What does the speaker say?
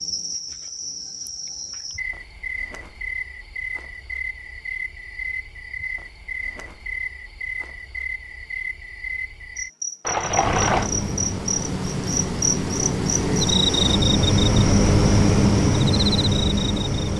(no speech)